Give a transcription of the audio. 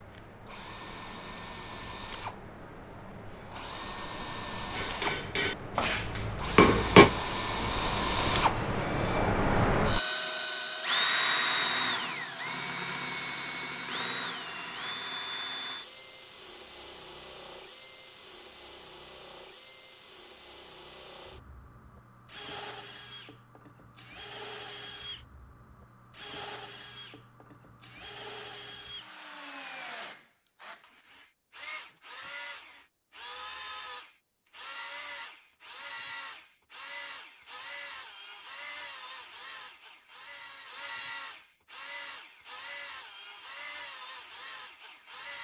(no speech)